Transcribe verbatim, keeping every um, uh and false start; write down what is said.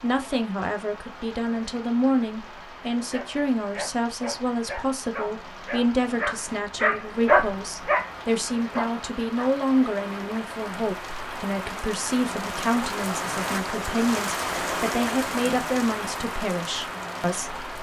Nothing, however, could be done until the morning, and securing ourselves as well as possible, we endeavored to snatch a little repose. There seemed now to be no longer any room for hope, and I could perceive from the countenances of my companions that they had made up their minds to perish. Thus,